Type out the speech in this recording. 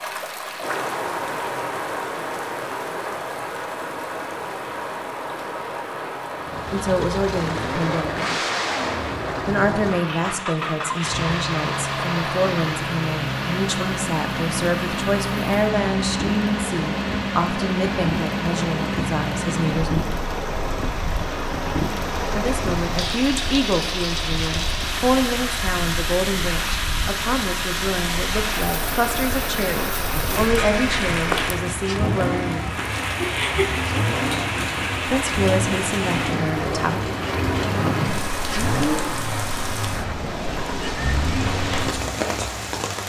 And so it was ordained for Pandora. Then Arthur made vast banquets and strange knights from the four winds came in, and each one sat there served with choice from air, land, stream, and sea, often mid-banquet measuring with his eyes his neighbor's meat. At this moment a huge eagle flew into the room, holding in its talons a golden branch, upon which were growing what looked like clusters of cherries, only every cherry was a single glowing leaf. Prince Fearless hastened after her at the top.